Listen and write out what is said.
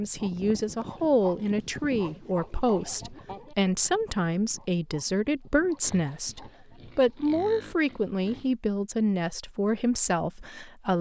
he uses a hole in a tree or post, and sometimes a deserted bird's nest. But more frequently he builds a nest for himself, a